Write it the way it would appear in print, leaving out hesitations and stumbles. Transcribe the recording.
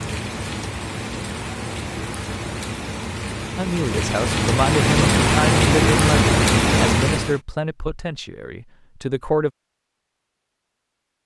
Amelia's house reminded him of the time he lived in London as minister plenipotentiary to the court of